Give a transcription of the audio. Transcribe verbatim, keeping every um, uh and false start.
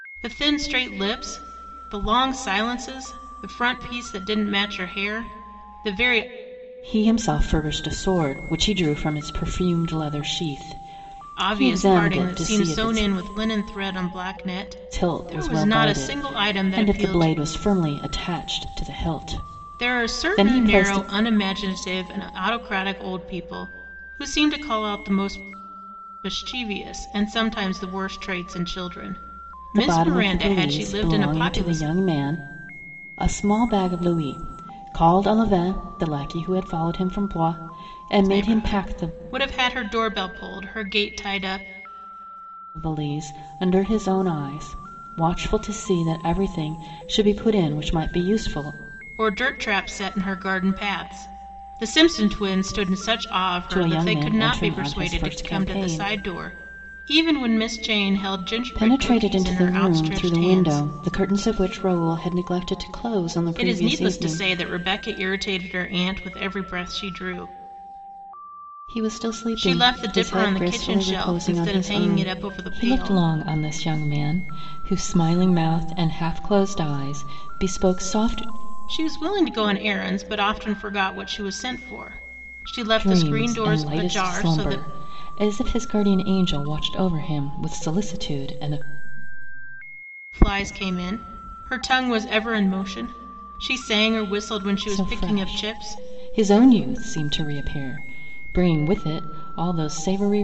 The thin straight lips, the long silences, the front piece that didn't match her hair, the very... He himself furbished a sword, which he drew from its perfumed leather sheath. Obvious parting that seemed sewn in with linen thread on black net. Hilt there was, was well not guarded, a single item that and if the blade was firmly attached to the hilt. There are certain narrow, unimaginative, and autocratic old people who seem to call out the most mischievous and sometimes the worst traits in children. Miss Miranda, had she lived in a populous... to the young man, a small bag of louis, called Olivain, the lackey who had followed him from Blois, and made him pack them. Would have had her doorbell pulled, her gate tied up. Valise under his own eyes, watchful to see that everything should be put in which might be useful. Or dirt traps set in her garden paths. The Simpson twins stood in such awe of her that they could not be persuaded to come to the side door, even when Miss Jane held gingerbread penetrated into the room through the window, the curtains of which Raoul had neglected to close on the previous evening. It is needless to say that Rebecca irritated her aunt with every breath she drew. He was still sleeping. She left the dipper on the kitchen shelf instead of hanging it up over the pail. He looked long on this young man, whose smiling mouth and half-closed eyes bespoke soft... She was willing to go on errands, but often forgot what she was sent for. She left the screen doors ajar so that... as if his guardian angel watched over him with solicitude and... A... Flies came in. Her tongue was ever in motion. She sang or whistled when she was so picking fresh. Up chips. His own youth seemed to reappear, bringing with it all those savory